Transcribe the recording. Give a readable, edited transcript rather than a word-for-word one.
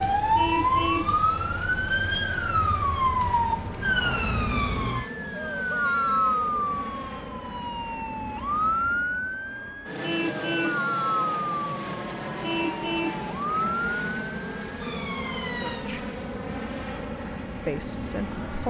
Sent the